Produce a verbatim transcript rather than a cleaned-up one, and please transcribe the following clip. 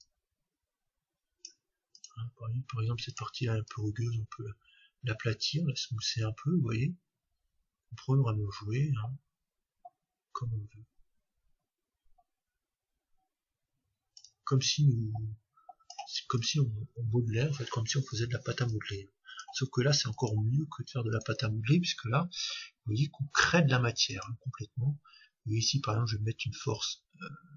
Par exemple, cette partie-là un peu rugueuse, on peut l'aplatir, la smousser un peu, vous voyez. On pourrait vraiment jouer hein, comme on veut. Comme si nous, comme si on, on modelait, en fait, comme si on faisait de la pâte à modeler. Sauf que là, c'est encore mieux que de faire de la pâte à modeler, puisque là, vous voyez qu'on crée de la matière hein, complètement. Et ici, par exemple, je vais mettre une force euh,